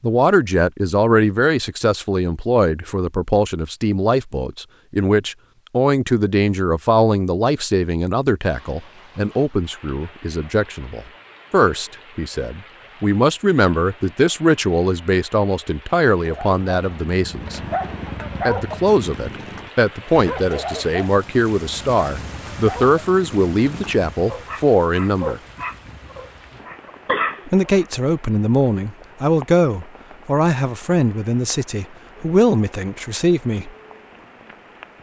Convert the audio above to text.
The water jet is already very successfully employed for the propulsion of steam lifeboats, in which, owing to the danger of fouling the life-saving and other tackle, an open screw is objectionable. First, he said, we must remember that this ritual is based almost entirely upon that of the Masons. At the close of it, at the point, that is to say, marked here with a star, the thurifers will leave the chapel, 4 in number. When the gates are open in the morning, I will go, for I have a friend within the city, who will, methinks, receive me.